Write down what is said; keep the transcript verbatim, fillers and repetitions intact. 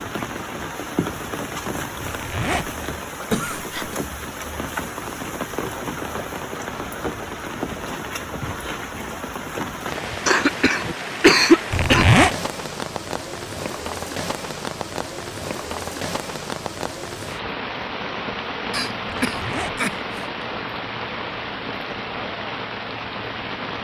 (no speech)